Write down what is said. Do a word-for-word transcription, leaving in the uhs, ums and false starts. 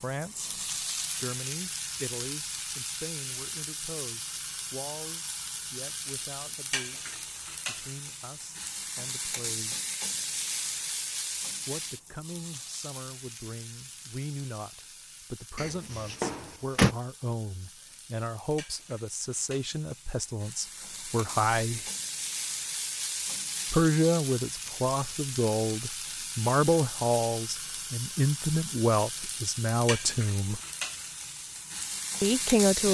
France, Germany, Italy, and Spain were interposed, walls yet without a breach, between us and the plague. What the coming summer would bring, we knew not, but the present months were our own, and our hopes of a cessation of pestilence were high. Persia, with its cloth of gold, marble halls, and infinite wealth, is now a tomb. King O'Toole